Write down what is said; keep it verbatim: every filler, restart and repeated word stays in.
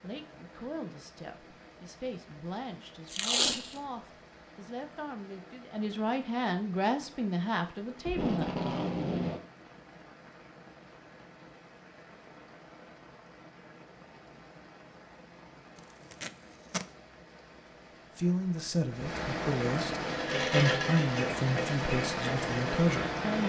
Blake recoiled a step, his face blanched as white as the cloth, his left arm lifted, and his right hand grasping the haft of a table knife. Feeling the set of it at the wrist, and eyeing it from three paces with real pleasure.